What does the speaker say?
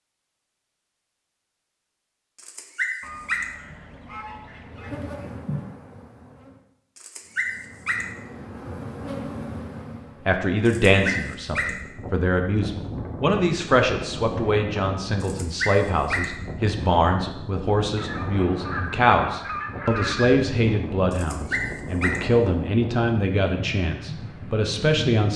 After either dancing or something, for their amusement, one of these freshets swept away John Singleton's slave houses, his barns with horses, mules, and cows. The slaves hated bloodhounds and would kill them anytime they got a chance, but especially on